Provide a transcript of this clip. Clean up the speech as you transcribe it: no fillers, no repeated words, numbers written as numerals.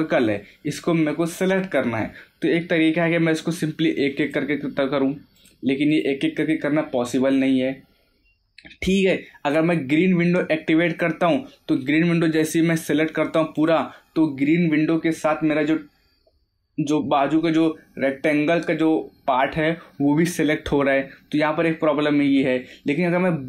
कल है, इसको मेरे को सेलेक्ट करना है। तो एक तरीका है कि मैं इसको सिंपली एक एक करके करूँ, लेकिन ये एक एक करके करना पॉसिबल नहीं है। ठीक है, अगर मैं ग्रीन विंडो एक्टिवेट करता हूँ तो ग्रीन विंडो जैसे ही मैं सेलेक्ट करता हूँ पूरा, तो ग्रीन विंडो के साथ मेरा जो बाजू का जो रेक्टेंगल का जो पार्ट है वो भी सिलेक्ट हो रहा है। तो यहाँ पर एक प्रॉब्लम ये है। लेकिन अगर मैं